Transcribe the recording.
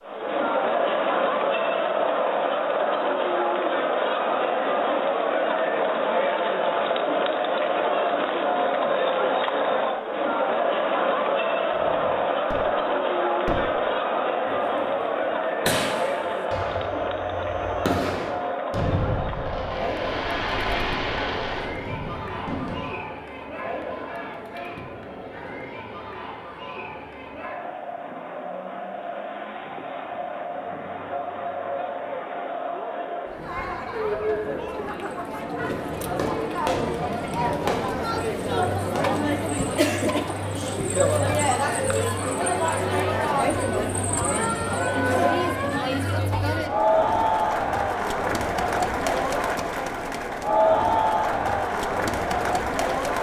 (no speech)